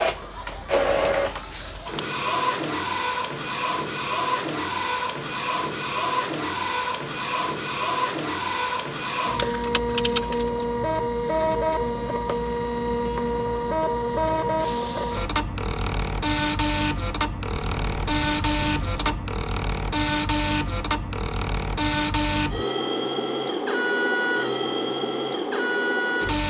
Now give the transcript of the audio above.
(no speech)